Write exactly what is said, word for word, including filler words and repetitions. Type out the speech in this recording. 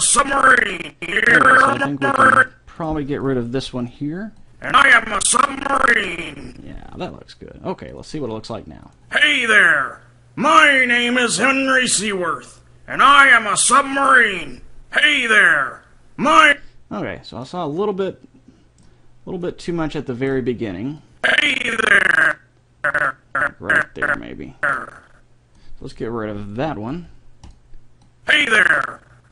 submarine here. So I think we can probably get rid of this one here. And I am a submarine. Yeah, that looks good. Okay, let's see what it looks like now. Hey there. My name is Henry Seaworth, and I am a submarine. Hey there. My... Okay, so I saw a little bit, a little bit too much at the very beginning. Hey there. Right there, maybe. So let's get rid of that one. Hey there.